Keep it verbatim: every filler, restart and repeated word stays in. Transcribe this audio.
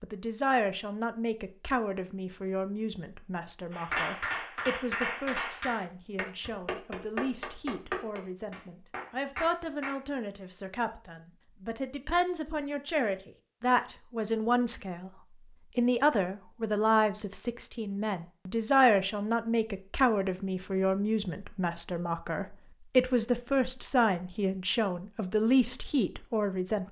but the desire shall not make a coward of me for your amusement, Master Mako." It was the first sign he had shown of the least heat or resentment. "I have thought of an alternative, Sir Captain, but it depends upon your charity." That was in one scale. In the other were the lives of sixteen men. "Desire shall not make a coward of me for your amusement, Master Mocker." It was the first sign he had shown of the least heat or resentment.